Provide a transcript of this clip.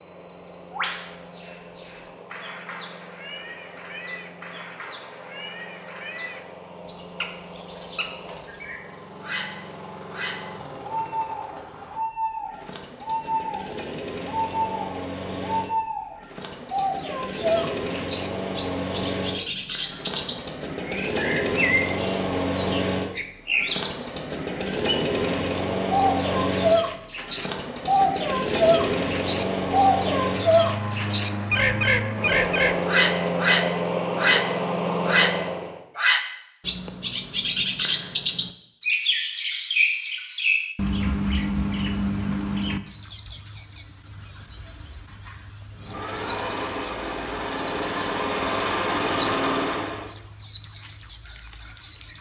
(no speech)